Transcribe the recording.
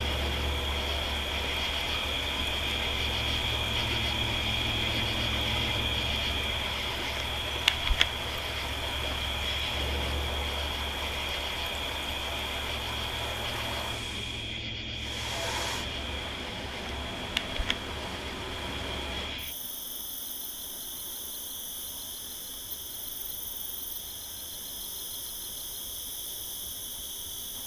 (no speech)